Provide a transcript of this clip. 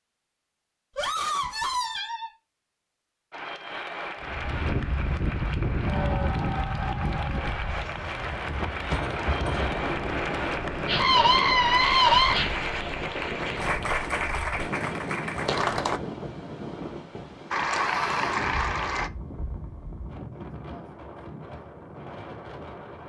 (no speech)